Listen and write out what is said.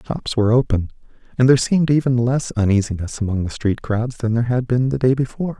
Shops were open, and there seemed even less uneasiness among the street crowds than there had been the day before.